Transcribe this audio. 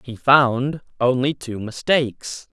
He found only 2 mistakes.